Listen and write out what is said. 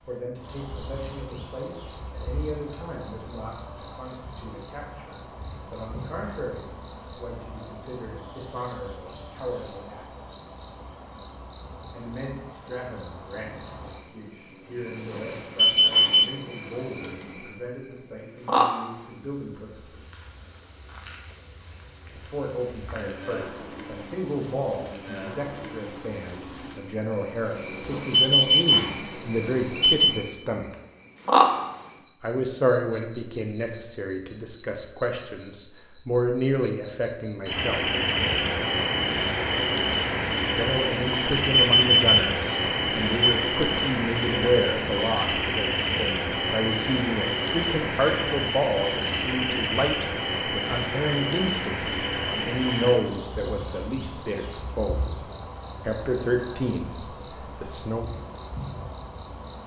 for them to take possession of the place at any other time does not constitute a capture, but on the contrary, what should be considered dishonorable, cowardly act. An immense stratum of granite, which here and there expressed as wrinkled boulders, prevented the site from being used for building purposes. The fort opened fire first. A single ball in the dexterous band of General Harris took General Ames in the very pit of his stomach. I was sorry when it became necessary to discuss questions more nearly affecting myself. General Ames took him among the gunners, and we were quickly made aware of the loss we had sustained by receiving a frequent artful ball that seemed to light with unerring instinct on any nose that was the least bit exposed. Chapter 13, The Snow.